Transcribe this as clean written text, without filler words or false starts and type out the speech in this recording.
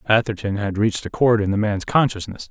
Atherton had reached a chord in the man's consciousness.